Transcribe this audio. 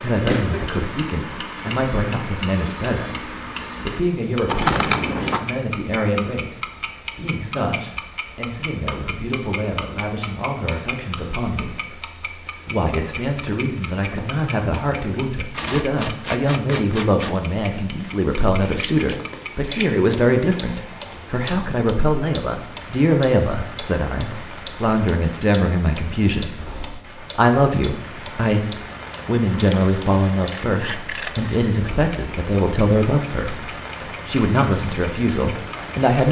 As I learned to speak it, I might perhaps have managed better. But being a European, a man of the Aryan race, being such, and sitting there with the beautiful Layelah lavishing all her affections upon me, why, it stands to reason that I could not have the heart to wound her. With us, a young lady who loves one man can easily repel another suitor, but here it was very different. For how could I repel Layelah? "Dear Layelah," said I, floundering and stammering in my confusion, "I love you. Women generally fall in love first, and it is expected that they will tell their love first." She would not listen to refusal, and I had